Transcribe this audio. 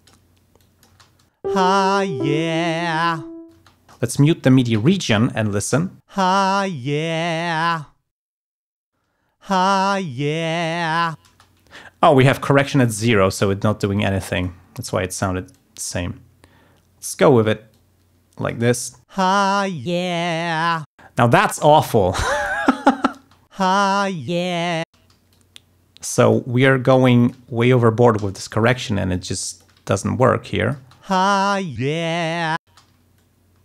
Ah, yeah. Let's mute the MIDI region and listen. Ah, yeah. Ah, yeah. Oh, we have correction at 0, so it's not doing anything. That's why it sounded the same. Let's go with it like this. Ah, yeah. Now that's awful. Ah, yeah. So we are going way overboard with this correction and it just doesn't work here. Ah, yeah.